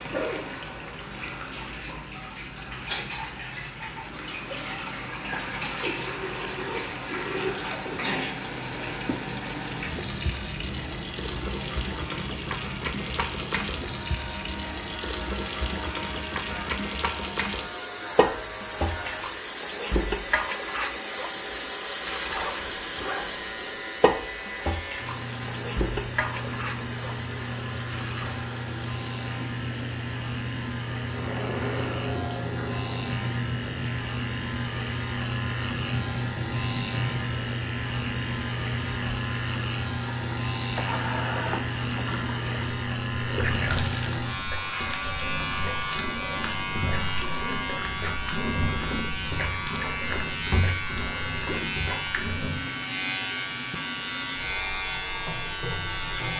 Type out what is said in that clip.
(no speech)